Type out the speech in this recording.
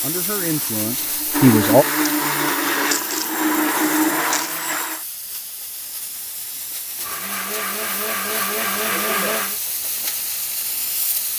Under her influence, he was all...